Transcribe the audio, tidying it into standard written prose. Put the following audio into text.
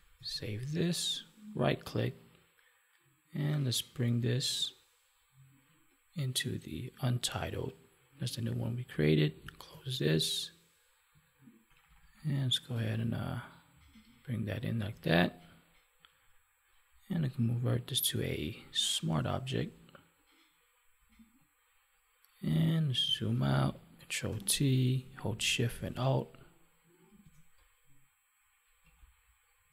Save this, right click, and let's bring this into the untitled. That's the new one we created. Close this, and let's go ahead and bring that in like that. And I can convert this to a smart object. And zoom out, Control T, hold Shift and Alt.